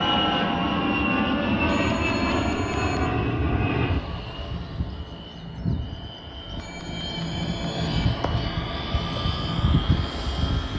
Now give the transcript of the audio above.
(no speech)